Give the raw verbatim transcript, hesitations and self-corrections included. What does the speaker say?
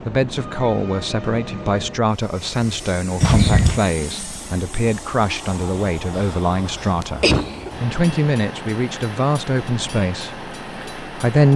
The beds of coal were separated by strata of sandstone or compact clays, and appeared crushed under the weight of overlying strata. In twenty minutes we reached a vast open space. I then